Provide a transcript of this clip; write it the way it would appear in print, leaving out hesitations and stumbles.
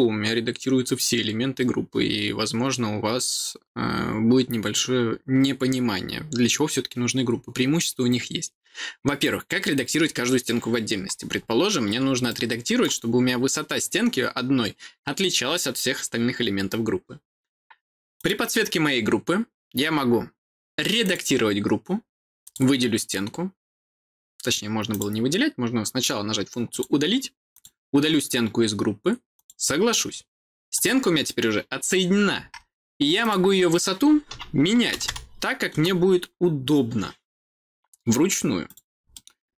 у меня редактируются все элементы группы, и, возможно, у вас будет небольшое непонимание, для чего все-таки нужны группы. Преимущества у них есть. Во-первых, как редактировать каждую стенку в отдельности? Предположим, мне нужно отредактировать, чтобы у меня высота стенки одной отличалась от всех остальных элементов группы. При подсветке моей группы я могу редактировать группу, выделю стенку. Точнее, можно было не выделять, можно сначала нажать функцию «Удалить», удалю стенку из группы, соглашусь. Стенка у меня теперь уже отсоединена, и я могу ее высоту менять так, как мне будет удобно. Вручную.